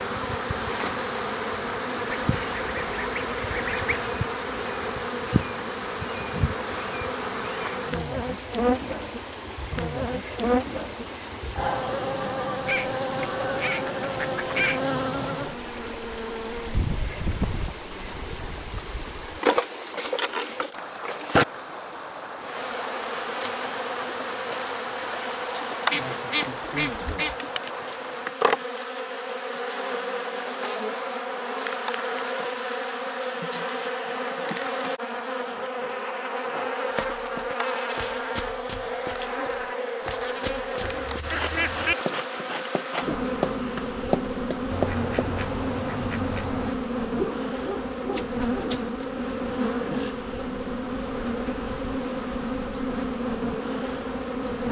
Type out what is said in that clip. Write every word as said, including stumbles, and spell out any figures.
(no speech)